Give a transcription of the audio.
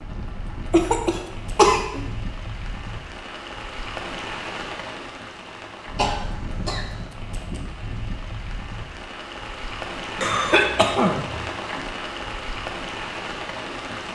(no speech)